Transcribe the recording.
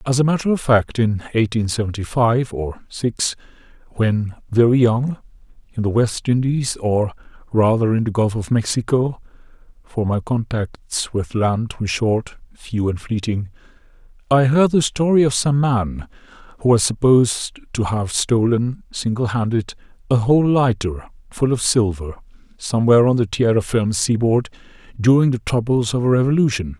As a matter of fact, in 1875 or 6, when very young, in the West Indies, or rather in the Gulf of Mexico, for my contacts with land were short, few and fleeting, I heard the story of some man who was supposed to have stolen, single-handed, a whole lighter full of silver, somewhere on the terra firma seaboard, during the troubles of a revolution.